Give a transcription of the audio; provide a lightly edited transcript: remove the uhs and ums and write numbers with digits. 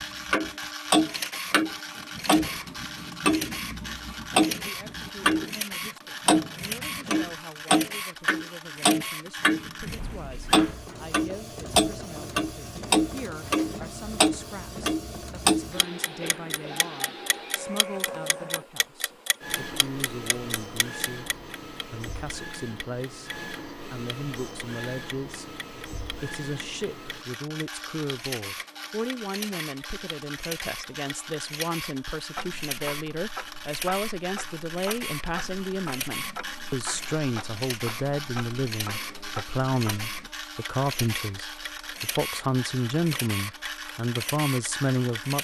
Cassocks in place, and the hymn books on the ledges. It is a ship with all its crew aboard. 41 women picketed in protest against this wanton persecution of their leader, as well as against the delay in passing the amendment. It was strained to hold the dead and the living, the ploughmen, the carpenters, the fox-hunting gentlemen, and the farmers smelling of mutton.